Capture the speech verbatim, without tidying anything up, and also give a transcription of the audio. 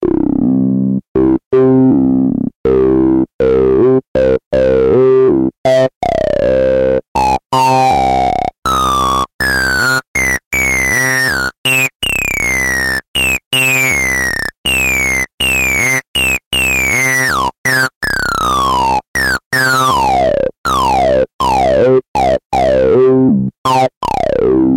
(no speech)